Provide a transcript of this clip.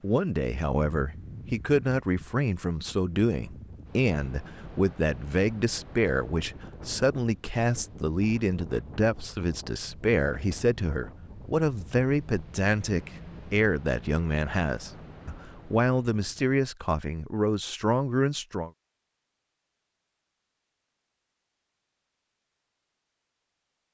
One day, however, he could not refrain from so doing, and, with that vague despair which suddenly casts the lead into the depths of its despair, he said to her, "What a very pedantic air that young man has!" while the mysterious coughing rose stronger and stronger.